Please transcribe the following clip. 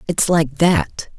It's like that.